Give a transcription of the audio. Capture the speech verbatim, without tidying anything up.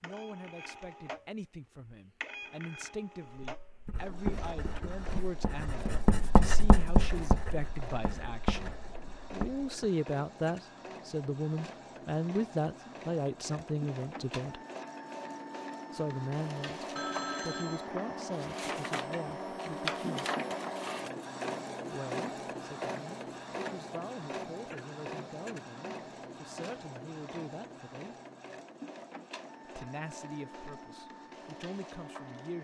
No one had expected anything from him, and instinctively, every eye turned towards Annabelle, seeing how she was affected by his action. "We'll see about that," said the woman, and with that, they ate something and went to bed. So the man went, but he was quite sad because his wife would be killed. "Well," said the woman, "because though he caught him and let him go again, for certain he will do that for thee." Tenacity of purpose, which only comes from years